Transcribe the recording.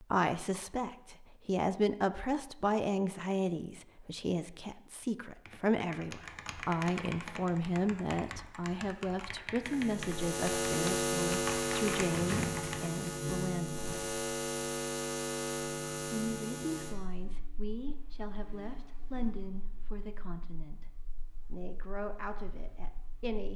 I suspect he has been oppressed by anxieties, which he has kept secret from everyone. I inform him that I have left written messages upstairs for James and the landlord. When you read these lines, we shall have left London for the continent. They grow out of it at any